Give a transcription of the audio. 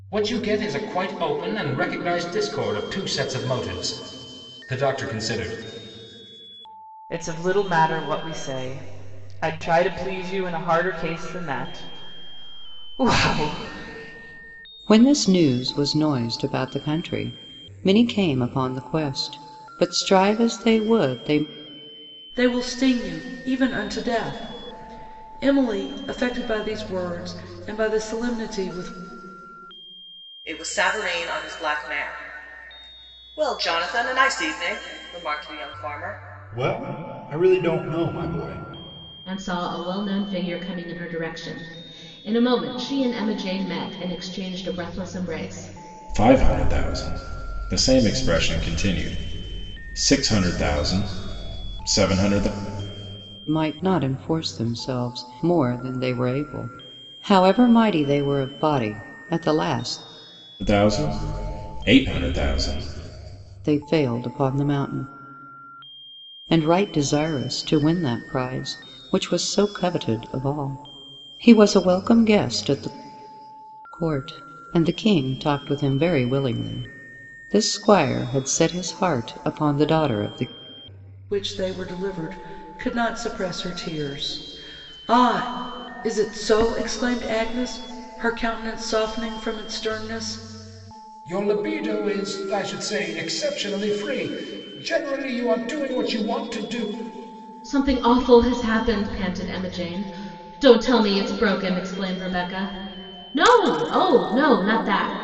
What you get is a quite open and recognized discord of two sets of motives. The doctor considered. It's of little matter what we say. I'd try to please you in a harder case than that. Wow! When this news was noised about the country, many came upon the quest, but strive as they would, they will sting you, even unto death. Emily, affected by these words, and by the solemnity with... It was Savareen on his black mare. Well, Jonathan, a nice evening, remarked the young farmer. Well, I really don't know, my boy. And saw a well-known figure coming in her direction. In a moment, she and Emma Jane met and exchanged a breathless embrace. 500,000. The same expression continued. 600,000. 700,000. Might not enforce themselves more than they were able. However mighty they were of body, at the last, 1,000. 800,000. They failed upon the mountain. And right desirous to win that prize, which was so coveted of all. He was a welcome guest at the court, and the king talked with him very willingly. This squire had set his heart upon the daughter of the which they were delivered, could not suppress her tears. Ah, is it so? Exclaimed Agnes, her countenance softening from its sternness. Your libido is, I should say, exceptionally free. Generally, you are doing what you want to do. Something awful has happened, panted Emma Jane. Don't tell me it's broken, exclaimed Rebecca. No! Oh, no, not that.